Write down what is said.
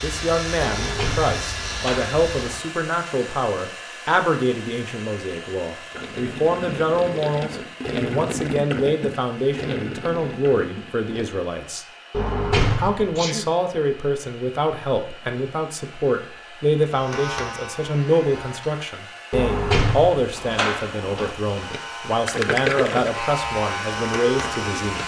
This young man, Christ, by the help of a supernatural power, abrogated the ancient Mosaic law, reformed the general morals, and once again laid the foundation of eternal glory for the Israelites. How can one solitary person without help and without support lay the foundations of such a noble construction? Nay, all their standards have been overthrown, whilst the banner of that oppressed one has been raised to the zenith.